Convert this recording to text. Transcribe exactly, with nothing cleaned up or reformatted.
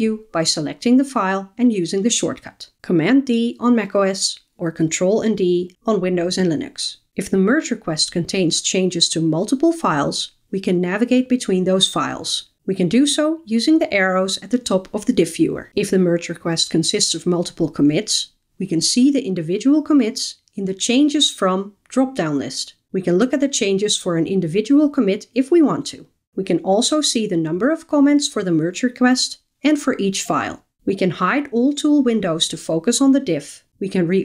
view by selecting the file and using the shortcut Command D on macOS or Control and D on Windows and Linux. If the merge request contains changes to multiple files, we can navigate between those files. We can do so using the arrows at the top of the diff viewer. If the merge request consists of multiple commits, we can see the individual commits in the Changes From drop-down list. We can look at the changes for an individual commit if we want to. We can also see the number of comments for the merge request and for each file. We can hide all tool windows to focus on the diff. We can re